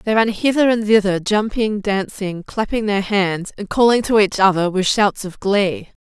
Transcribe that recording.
They ran hither and thither, jumping, dancing, clapping their hands, and calling to each other with shouts of glee.